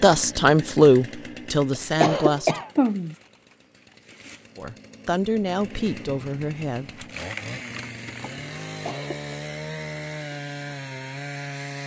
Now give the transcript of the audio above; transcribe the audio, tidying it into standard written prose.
Thus time flew, till the sandblast thunder now peaked over her head.